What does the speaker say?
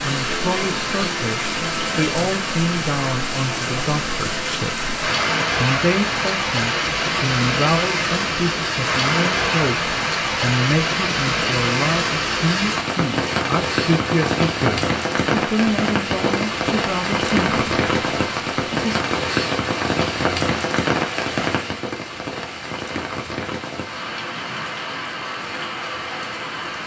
On the crawler's surface, they all came down onto the doctor's ship. In their seconds, they unraveled some pieces of linen cloth and made them into a large skinny suit as sticky as they could. "We couldn't let him go," said Robertson. "Discuss," said Tyler.